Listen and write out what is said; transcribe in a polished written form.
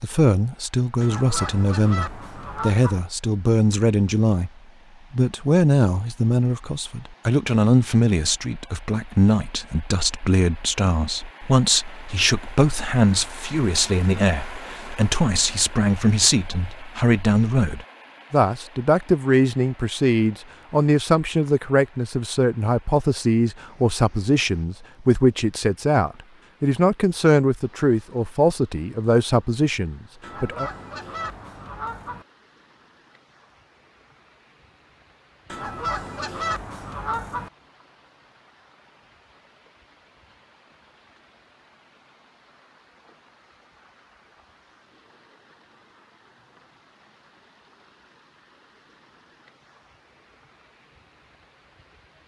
The fern still grows russet in November. The heather still burns red in July. But where now is the manor of Cosford? I looked on an unfamiliar street of black night and dust-bleared stars. Once he shook both hands furiously in the air, and twice he sprang from his seat and hurried down the road. Thus, deductive reasoning proceeds on the assumption of the correctness of certain hypotheses or suppositions with which it sets out. It is not concerned with the truth or falsity of those suppositions, but